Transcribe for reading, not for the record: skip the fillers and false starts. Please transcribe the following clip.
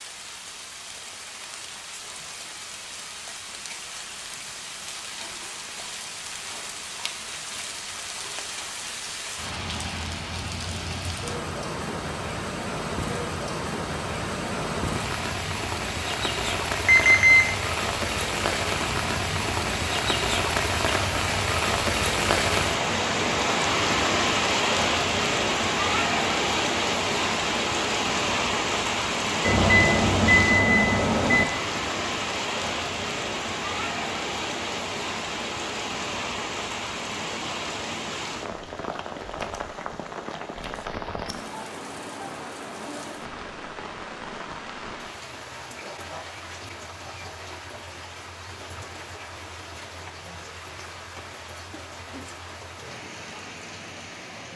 (no speech)